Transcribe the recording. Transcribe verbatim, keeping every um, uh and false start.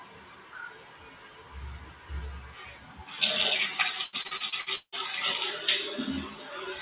(no speech)